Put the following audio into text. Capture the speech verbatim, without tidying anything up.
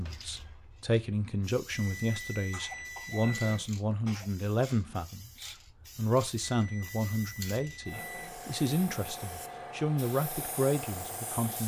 taken in conjunction with yesterday's one thousand one hundred eleven fathoms, and Ross's sounding of one hundred eighty, this is interesting, showing the rapid gradient of the continent